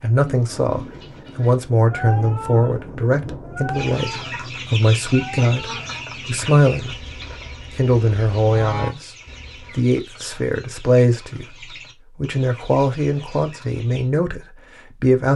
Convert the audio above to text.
and nothing saw, and once more turned them forward, direct into the light of my sweet guide, who, smiling, kindled in her holy eyes the 8th sphere displays to you, which in their quality and quantity may noted be of